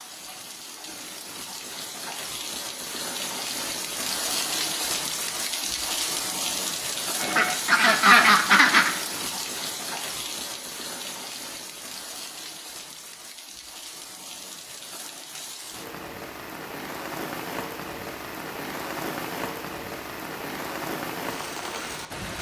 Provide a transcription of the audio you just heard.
(no speech)